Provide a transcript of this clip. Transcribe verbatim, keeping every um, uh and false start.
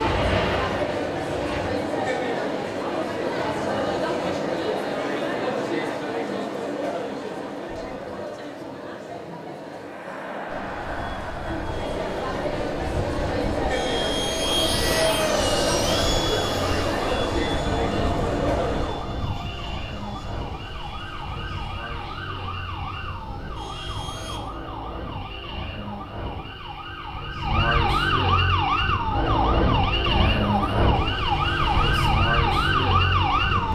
(no speech)